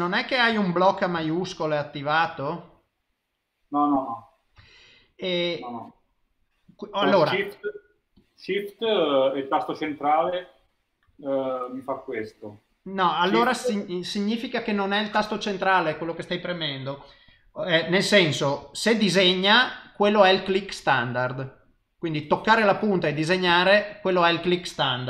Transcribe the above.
Non è che hai un blocca maiuscolo attivato? No. No. Allora, shift e tasto centrale mi fa questo. No, allora significa che non è il tasto centrale quello che stai premendo. Nel senso, se disegna, quello è il click standard. Quindi toccare la punta e disegnare, quello è il click standard.